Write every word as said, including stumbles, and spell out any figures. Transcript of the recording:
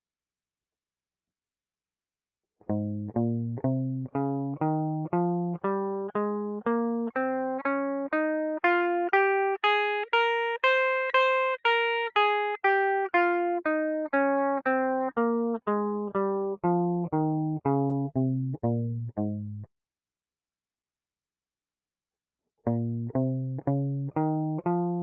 (no speech)